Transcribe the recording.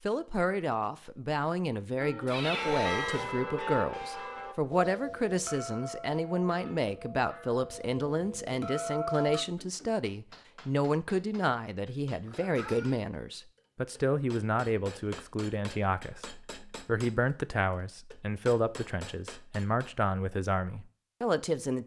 Philip hurried off, bowing in a very grown-up way to the group of girls. For whatever criticisms anyone might make about Philip's indolence and disinclination to study, no one could deny that he had very good manners. But still he was not able to exclude Antiochus, for he burnt the towers, and filled up the trenches, and marched on with his army. Relatives in the